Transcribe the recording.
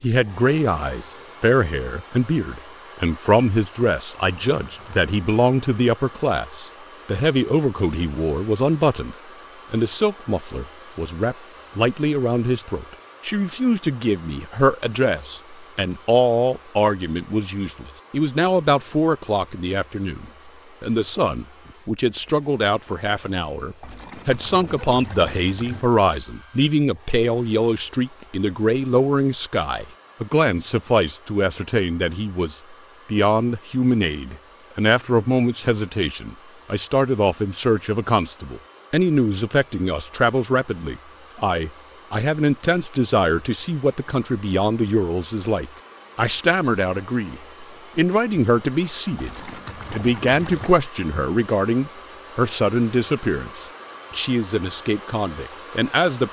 He had gray eyes, fair hair, and beard, and from his dress I judged that he belonged to the upper class. The heavy overcoat he wore was unbuttoned, and a silk muffler was wrapped lightly around his throat. She refused to give me her address, and all argument was useless. It was now about 4 o'clock in the afternoon, and the sun, which had struggled out for half an hour, had sunk upon the hazy horizon, leaving a pale yellow streak in the gray lowering sky. A glance sufficed to ascertain that he was beyond human aid, and after a moment's hesitation, I started off in search of a constable. Any news affecting us travels rapidly. I have an intense desire to see what the country beyond the Urals is like. I stammered out a greeting, inviting her to be seated, and began to question her regarding her sudden disappearance. She is an escaped convict, and as the